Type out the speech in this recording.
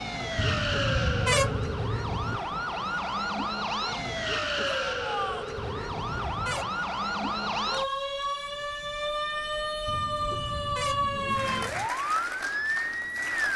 (no speech)